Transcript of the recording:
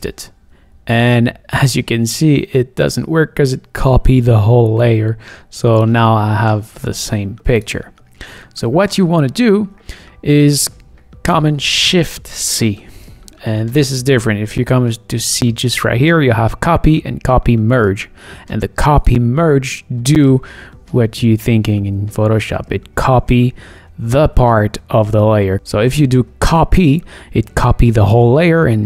it. And as you can see, it doesn't work because it copied the whole layer. So now I have the same picture. So what you want to do is Command Shift C. And this is different. If you come to see just right here, you have copy and copy merge. And the copy merge do what you're thinking in Photoshop. It copy the part of the layer. So if you do copy, it copy the whole layer and